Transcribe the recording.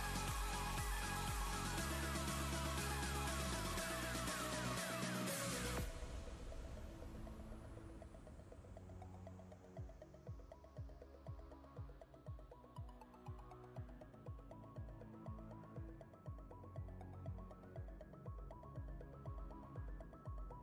(no speech)